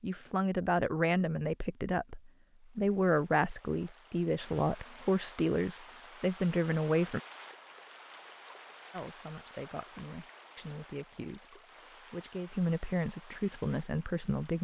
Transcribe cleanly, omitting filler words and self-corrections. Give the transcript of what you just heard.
You flung it about at random and they picked it up. They were a rascally, thievish lot, horse stealers. They've been driven away from... That was how much they got from the action with the accused, which gave him an appearance of truthfulness and personal dignity.